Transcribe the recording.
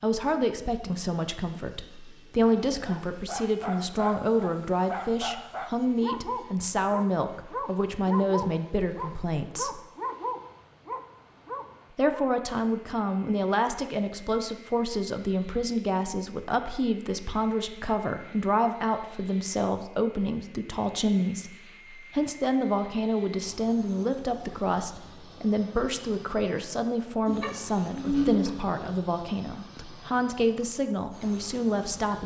I was hardly expecting so much comfort. The only discomfort proceeded from the strong odor of dried fish, hung meat, and sour milk, of which my nose made bitter complaints. Therefore a time would come when the elastic and explosive forces of the imprisoned gases would upheave this ponderous cover and drive out for themselves openings through tall chimneys. Hence then the volcano would distend and lift up the crust, and then burst through a crater suddenly formed at the summit or thinnest part of the volcano. Hans gave the signal, and we soon left Stapi